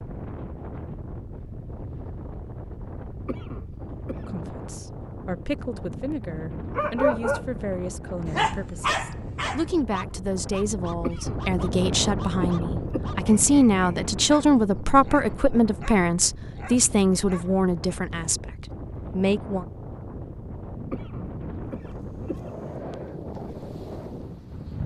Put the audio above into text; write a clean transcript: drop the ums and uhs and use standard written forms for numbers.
Comfits are pickled with vinegar and are used for various culinary purposes. Looking back to those days of old, ere the gate shut behind me, I can see now that to children with the proper equipment of parents, these things would have worn a different aspect. Make one.